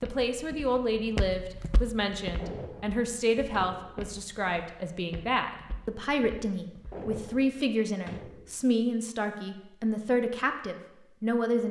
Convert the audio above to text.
The place where the old lady lived was mentioned, and her state of health was described as being bad. The pirate dinghy, with 3 figures in her, Smee and Starkey, and the third a captive, no other than